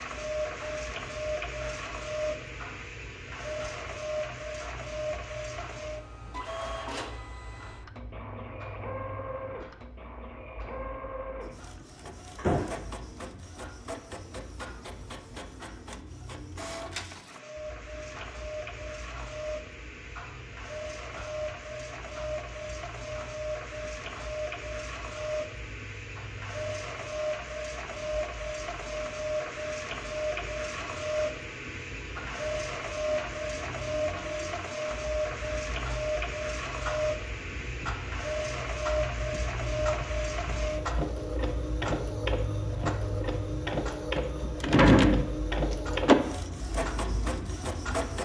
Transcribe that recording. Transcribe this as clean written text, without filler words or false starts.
(no speech)